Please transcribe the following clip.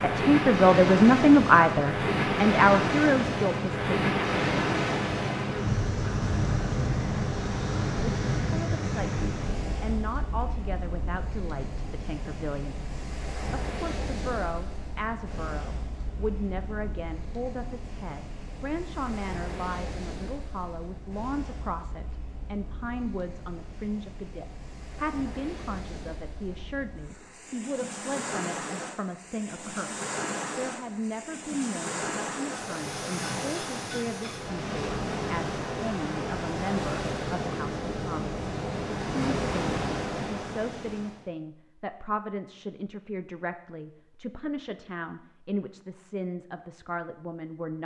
At Tinkerville there was nothing of either, and our hero's guilt was hidden. It was full of excitement, and not altogether without delight to the Tinkervillians. Of course the borough, as a borough, would never again hold up its head. Branshaw Manor lies in a little hollow with lawns across it, and pine woods on the fringe of the dip. Had he been conscious of it, he assured me, he would have fled from it as from a thing accursed. There had never been known such an occurrence in the whole history of this country as the hanging of a member of the House of Commons. It was so fitting a thing that Providence should interfere directly to punish a town in which the sins of the Scarlet Woman were not